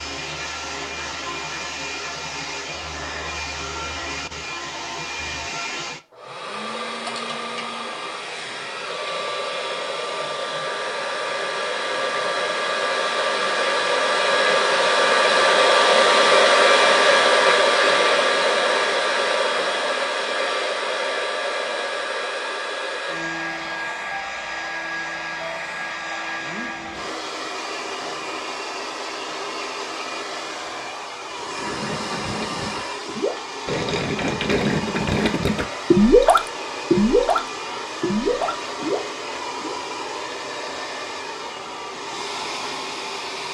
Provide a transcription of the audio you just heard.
(no speech)